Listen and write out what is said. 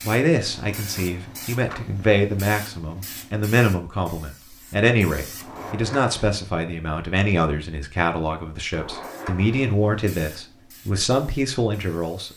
By this, I conceive, he meant to convey the maximum and the minimum compliment. At any rate, he does not specify the amount of any others in his catalogue of the ships. The median warranted this, with some peaceful intervals